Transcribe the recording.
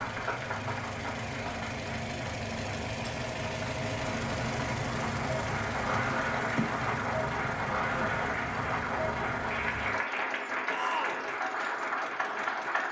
(no speech)